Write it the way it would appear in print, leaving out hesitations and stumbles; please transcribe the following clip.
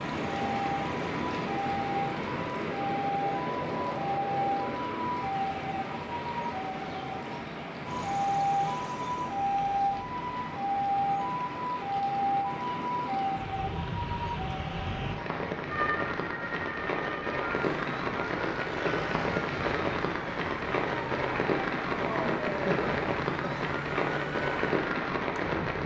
(no speech)